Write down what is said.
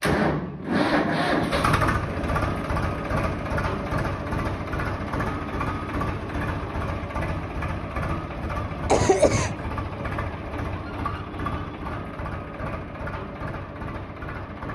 (no speech)